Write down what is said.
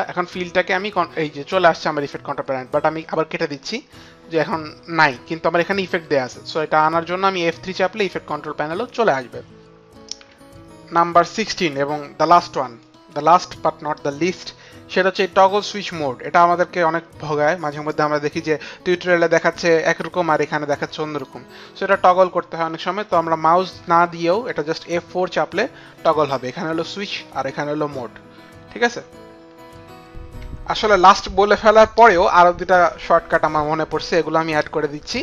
এখন ফিলটাকে আমি এই যে চলে আসছে আমার ইফেক্ট কন্ট্রোল প্যানেল, বাট আমি আবার কেটে দিচ্ছি যে এখন নাই, কিন্তু আমার এখানে ইফেক্ট দেওয়া আছে। সো এটা আনার জন্য আমি F3 চাপলে ইফেক্ট কন্ট্রোল প্যানেলও চলে আসবে। নাম্বার 16 এবং the last one, the last but not the list, সেটা হচ্ছে টগল সুইচ মোড। এটা আমাদেরকে অনেক ভোগায়, মাঝে মধ্যে আমরা দেখি যে টিউটোরিয়ালে দেখাচ্ছে একরকম আর এখানে দেখাচ্ছে অন্যরকম। সো এটা টগল করতে হয় অনেক সময়, তো আমরা মাউস না দিয়েও এটা জাস্ট F4 চাপলে টগল হবে। এখানে হলো সুইচ আর এখানে হলো মোড, ঠিক আছে। আসলে লাস্ট বলে ফেলার পরেও আরো দুটা শর্টকাট আমার মনে পড়ছে, এগুলো আমি অ্যাড করে দিচ্ছি।